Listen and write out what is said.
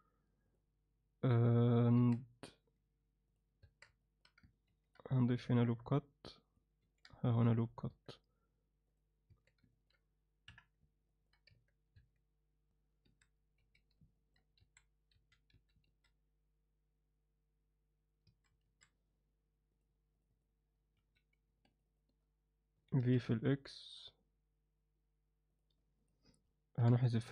هنضيف هنا لوب كات، ها هنا لوب كات. في في الاكس هنحذف